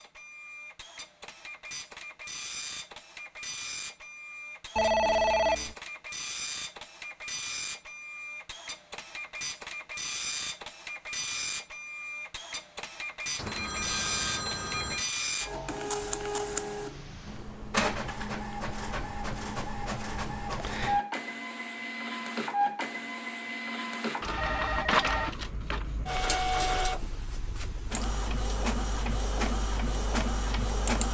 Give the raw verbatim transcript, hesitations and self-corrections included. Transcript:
(no speech)